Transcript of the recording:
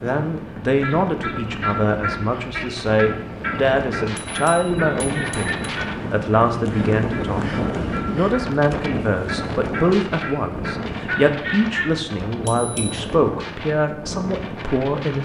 Then they nodded to each other as much as to say, "That is entirely my own opinion." At last they began to talk. Not as men converse, but both at once, yet each listening while each spoke, appeared somewhat poor in